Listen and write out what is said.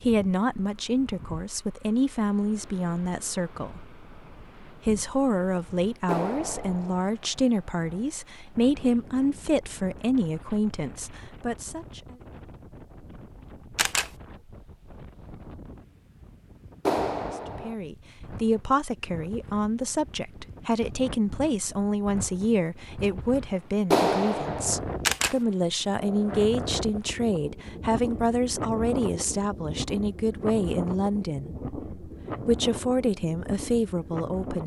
He had not much intercourse with any families beyond that circle. His horror of late hours and large dinner parties made him unfit for any acquaintance, but such Mr. Perry, the apothecary, on the subject. Had it taken place only once a year, it would have been a grievance. The militia and engaged in trade, having brothers already established in a good way in London, which afforded him a favourable opening.